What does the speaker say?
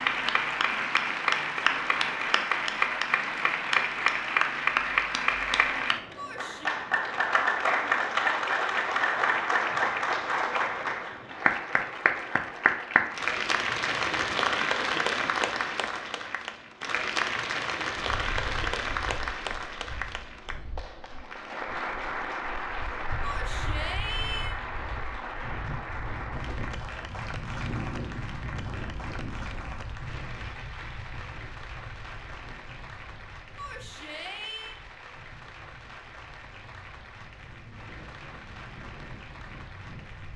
(no speech)